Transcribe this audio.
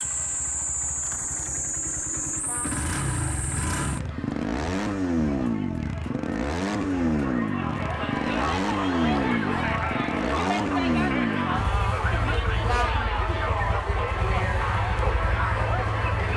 (no speech)